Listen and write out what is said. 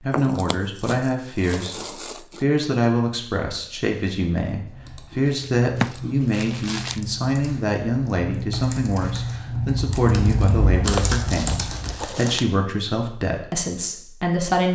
Have no orders, but I have fears. Fears that I will express, shape as you may. Fears that you may be consigning that young lady to something worse than supporting you by the labor of her hands, had she worked herself dead. And the sudden